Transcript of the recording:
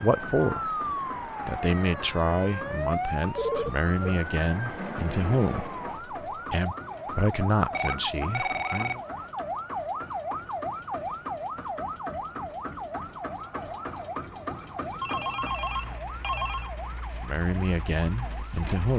What for? That they may try a month hence to marry me again, and to whom? But I cannot, said she. To marry me again, and to whom?